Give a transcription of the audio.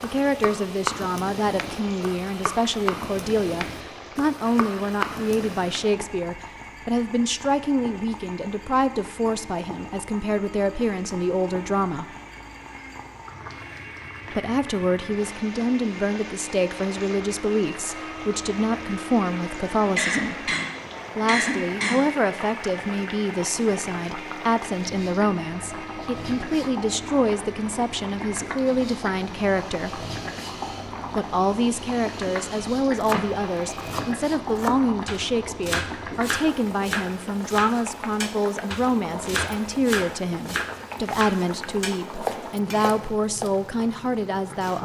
The characters of this drama, that of King Lear and especially of Cordelia, not only were not created by Shakespeare, but have been strikingly weakened and deprived of force by him as compared with their appearance in the older drama. But afterward he was condemned and burned at the stake for his religious beliefs, which did not conform with Catholicism. Lastly, however effective may be the suicide absent in the romance, it completely destroys the conception of his clearly defined character. But all these characters, as well as all the others, instead of belonging to Shakespeare, are taken by him from dramas, chronicles, and romances anterior to him, of adamant to leap. And thou, poor soul, kind-hearted as thou